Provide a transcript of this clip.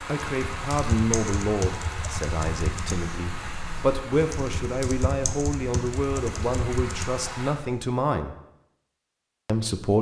I crave pardon, noble Lord, said Isaac timidly, but wherefore should I rely wholly on the word of one who will trust nothing to mine? I am supported